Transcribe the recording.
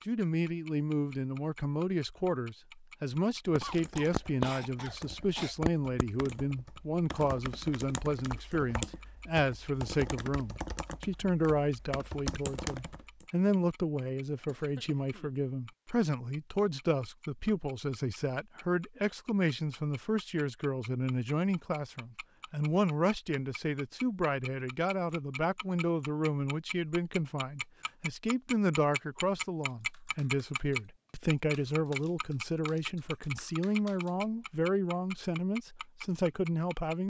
Jude immediately moved into more commodious quarters, as much to escape the espionage of the suspicious landlady who had been one cause of Sue's unpleasant experience, as for the sake of room. She turned her eyes doubtfully towards him, and then looked away as if afraid she might forgive him. Presently, towards dusk, the pupils, as they sat, heard exclamations from the first-year's girls in an adjoining classroom, and one rushed in to say that Sue Bridehead had got out of the back window of the room in which she had been confined, escaped in the dark across the lawn, and disappeared. "I think I deserve a little consideration for concealing my very wrong sentiments, since I couldn't help having